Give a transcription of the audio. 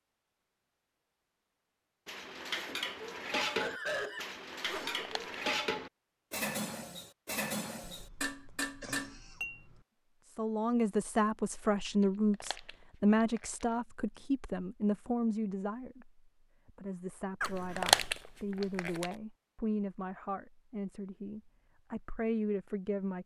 So long as the sap was fresh in the roots, the magic stuff could keep them in the forms you desired. But as the sap dried up, they withered away. "Queen of my heart," answered he, "I pray you to forgive my